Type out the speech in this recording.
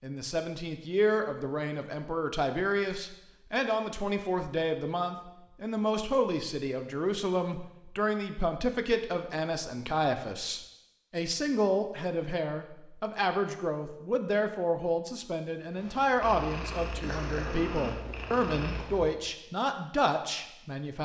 in the 17th year of the reign of Emperor Tiberius, and on the 24th day of the month, in the most holy city of Jerusalem, during the pontificate of Annas and Caiaphas. A single head of hair of average growth would therefore hold suspended an entire audience of 200 people. German, Deutsch, not Dutch,